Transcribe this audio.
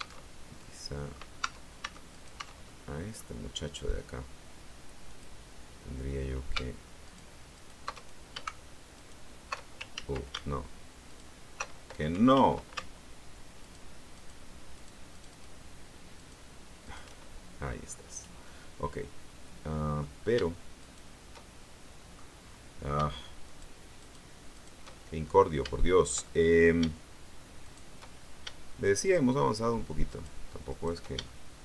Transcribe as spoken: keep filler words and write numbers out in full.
quizá a este muchacho de acá tendría yo que uh, no que no ahí estás. Ok, uh, pero uh, qué incordio, por Dios. eh, le decía, hemos avanzado un poquito, tampoco es que